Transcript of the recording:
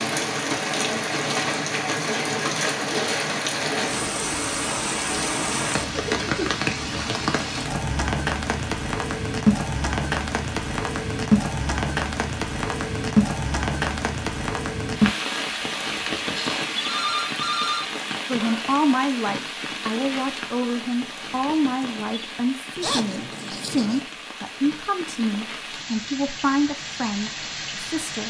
For him all my life, I will watch over him all my life unceasingly. Soon let him come to me, and he will find a friend, a sister,